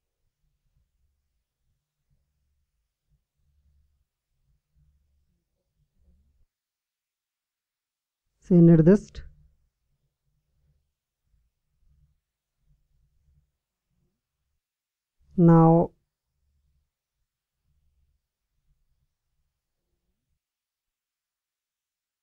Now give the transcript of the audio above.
से निर्दिष्ट now